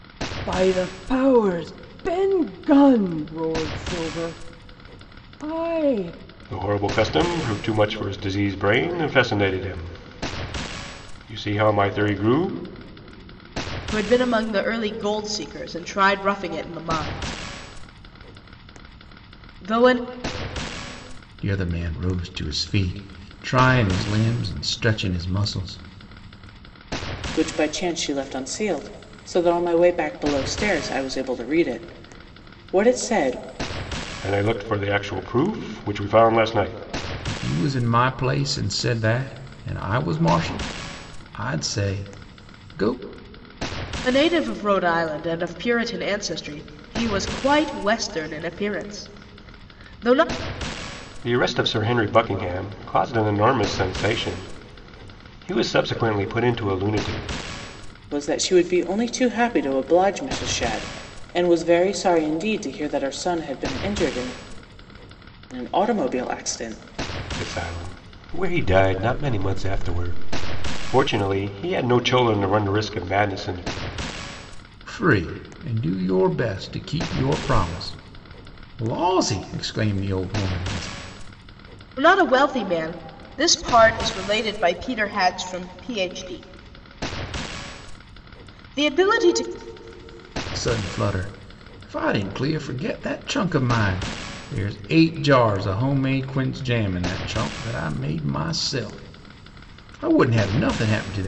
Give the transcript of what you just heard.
By the powers, Ben Gunn, roared Silver. Aye. The horrible custom proved too much for his diseased brain and fascinated him. You see how my theory grew? Who had been among the early gold seekers and tried roughing it in the mine. Villain? The other man rose to his feet, trying his limbs and stretching his muscles. Which by chance she left unsealed, so that on my way back below stairs I was able to read it. What it said... And I looked for the actual proof, which we found last night. If you was in my place and said that, and I was Marshall, I'd say, go. A native of Rhode Island and of Puritan ancestry, he was quite Western in appearance. Though not... The arrest of Sir Henry Buckingham caused an enormous sensation. He was subsequently put into a lunatic. Was that she would be only too happy to oblige Mrs. Shadd, and was very sorry indeed to hear that her son had been injured in an automobile accident. Asylum, where he died not many months afterward. Fortunately, he had no children to run the risk of madness in it. Free, and do your best to keep your promise. Lawsy, exclaimed the old woman. We're not a wealthy man. This part is related by Peter Hagstrom, Ph.D. The ability to... Sudden flutter. If I didn't clear forget that chunk of mine. There's 8 jars of homemade quince jam in that chunk that I made myself. I wouldn't have nothing happen to that.